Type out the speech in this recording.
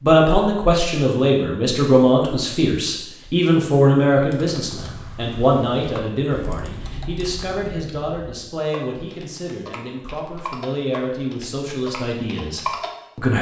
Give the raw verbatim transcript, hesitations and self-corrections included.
But upon the question of labor, Mister Grammont was fierce, even for an American businessman, and one night at a dinner party he discovered his daughter displaying what he considered an improper familiarity with socialist ideas.